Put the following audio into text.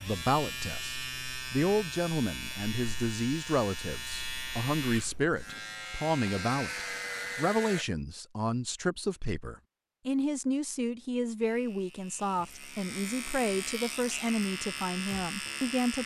The Ballot Test. The old gentleman and his diseased relatives. A hungry spirit palming a ballot. Revelations on strips of paper. In his new suit, he is very weak and soft, an easy prey to the first enemy to find him. Began to